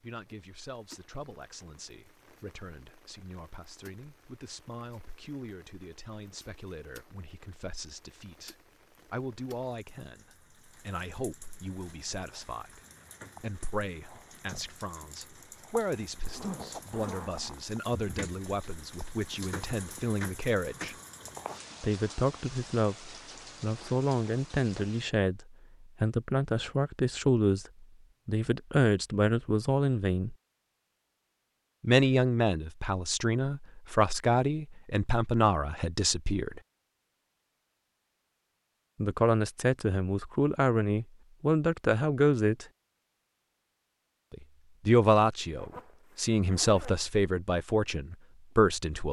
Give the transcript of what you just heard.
"Do not give yourselves the trouble, Excellency," returned Signor Pastrini, with the smile peculiar to the Italian speculator when he confesses defeat. "I will do all I can, and I hope you will be satisfied." "And pray," asked Franz, "where are these pistols, blunderbusses, and other deadly weapons with which you intend filling the carriage?" David talked of his love so long and tenderly shed, and the planter shrugged his shoulders. David urged, but it was all in vain. Many young men of Palestrina, Frascati, and Pampinara had disappeared. The colonist said to him with cruel irony, "Well, doctor, how goes it?" Diavolaccio, seeing himself thus favored by fortune, burst into a